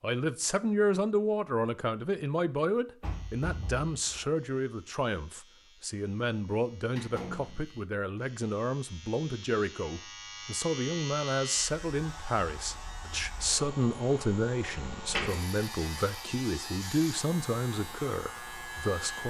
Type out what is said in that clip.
I lived 7 years underwater on account of it in my boyhood. In that damn surgery of the Triumph, seeing men brought down to the cockpit with their legs and arms blown to Jericho. And so the young man has settled in Paris, which sudden alternations from mental vacuity do sometimes occur, thus